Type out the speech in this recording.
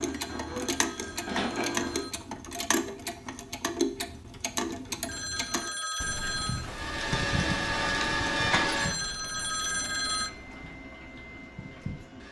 (no speech)